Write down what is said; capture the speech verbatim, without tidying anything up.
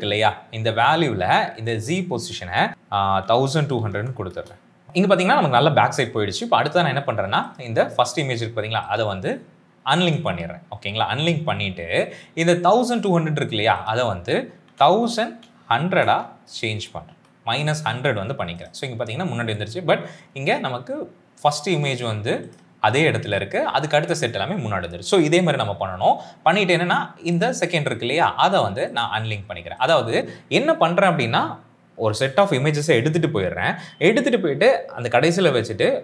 இல்லையா இந்த வேல்யூவில் இந்த ஜி பொசிஷனை தௌசண்ட் டூ ஹண்ட்ரட்னு கொடுத்துட்றேன். இங்கே பார்த்தீங்கன்னா நமக்கு நல்ல பேக் சைட் போயிடுச்சு. இப்போ அடுத்து நான் என்ன பண்ணுறேன்னா இந்த ஃபஸ்ட் இமேஜ் இருக்குது பார்த்தீங்களா அதை வந்து அன்லிங்க் பண்ணிடுறேன். ஓகேங்களா, அன்லிங்க் பண்ணிவிட்டு இந்த தௌசண்ட் டூ ஹண்ட்ரட் இருக்கு இல்லையா அதை வந்து தௌசண்ட் ஹண்ட்ரடாக சேஞ்ச் பண்ணுறேன். மைனஸ் ஹண்ட்ரட் வந்து பண்ணிக்கிறேன். ஸோ இங்கே பார்த்தீங்கன்னா முன்னாடி வந்துருச்சு. பட் இங்கே நமக்கு ஃபஸ்ட் இமேஜ் வந்து அதே இடத்துல இருக்குது, அதுக்கு அடுத்த செட் எல்லாமே முன்னாடி வந்துருச்சு. ஸோ இதே மாதிரி நம்ம பண்ணணும். பண்ணிவிட்டு என்னென்னா இந்த செகண்ட் இருக்கு இல்லையா அதை வந்து நான் அன்லிங்க் பண்ணிக்கிறேன். அதாவது என்ன பண்ணுறேன் அப்படின்னா ஒரு செட் ஆஃப் இமேஜஸை எடுத்துகிட்டு போயிடுறேன். எடுத்துகிட்டு போயிட்டு அந்த கடைசியில் வச்சுட்டு